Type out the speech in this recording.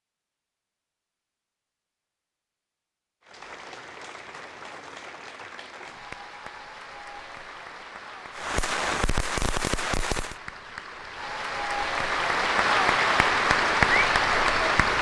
(no speech)